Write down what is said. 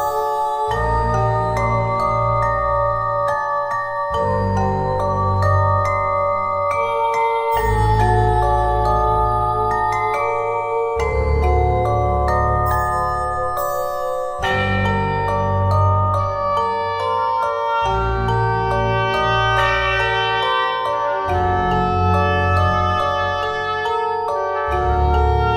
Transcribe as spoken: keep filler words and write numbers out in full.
(no speech)